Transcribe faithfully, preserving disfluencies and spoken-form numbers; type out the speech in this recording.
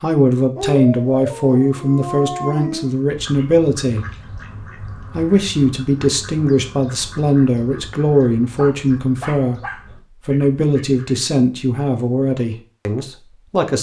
I would have obtained a wife for you from the first ranks of the rich nobility. I wish you to be distinguished by the splendour which glory and fortune confer, for nobility of descent you have already. Like a